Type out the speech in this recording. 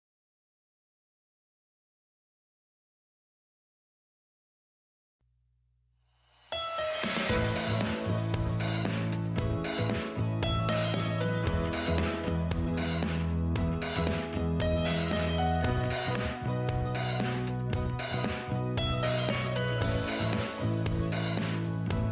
(no speech)